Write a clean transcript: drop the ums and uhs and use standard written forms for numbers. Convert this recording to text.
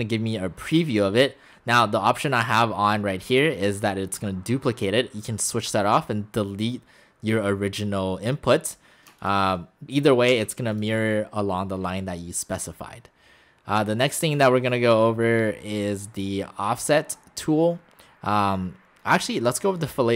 give me a preview of it. Now the option I have on right here is that it's going to duplicate it. You can switch that off and delete your original input. Either way, it's going to mirror along the line that you specified. The next thing that we're going to go over is the offset tool. Actually, let's go with the fillet